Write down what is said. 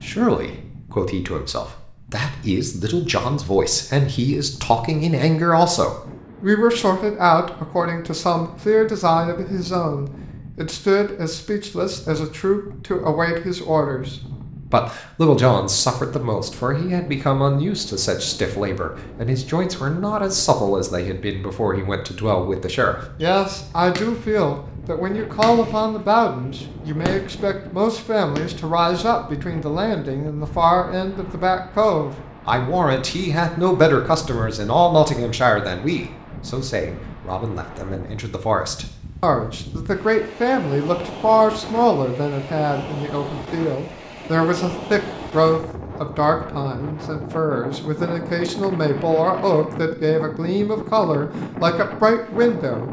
"Surely," quoth he to himself, "that is Little John's voice, and he is talking in anger also." "We were sorted out according to some clear design of his own. It stood as speechless as a troop to await his orders." But Little John suffered the most, for he had become unused to such stiff labor, and his joints were not as supple as they had been before he went to dwell with the sheriff. "Yes, I do feel that when you call upon the Bowdens, you may expect most families to rise up between the landing and the far end of the back cove." "I warrant he hath no better customers in all Nottinghamshire than we." So saying, Robin left them and entered the forest. The great family looked far smaller than it had in the open field. There was a thick growth of dark pines and firs, with an occasional maple or oak that gave a gleam of color like a bright window